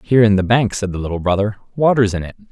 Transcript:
"Here in the bank," said the little brother. "Water's in it."